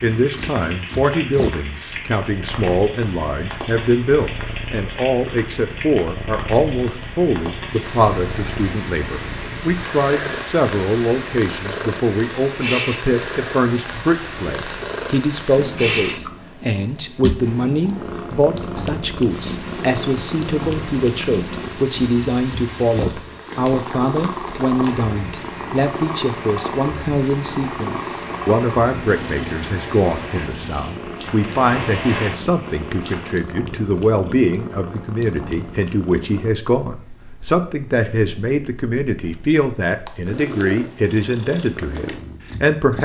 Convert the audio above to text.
In this time, 40 buildings, counting small and large, have been built, and all except 4 are almost wholly the product of student labor. We tried several locations before we opened up a pit that furnished brick flake. He disposed of it, and with the money bought such goods as were suitable to the trade which he designed to follow. Our father, when he died, left each of us 1,000 sequins. One of our brickmakers has gone in the South. We find that he has something to contribute to the well-being of the community into which he has gone. Something that has made the community feel that, in a degree, it is indebted to him. And perhaps